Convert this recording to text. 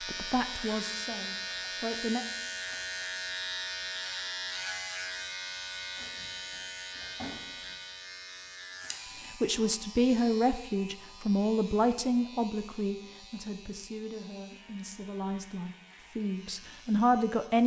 That was so, for the next... which was to be her refuge from all the blighting obloquy that had pursued her in civilized life. Thebes, and hardly got any